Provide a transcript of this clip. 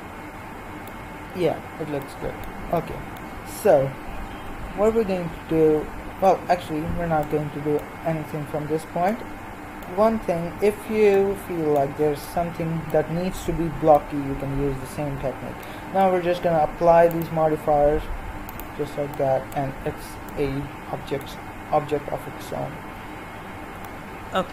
Yeah, it looks good. Okay, so what we're going to do, well, actually we're not going to do anything from this point. One thing, if you feel like there's something that needs to be blocky, you can use the same technique. Now we're just going to apply these modifiers just like that, and it's a object of its own.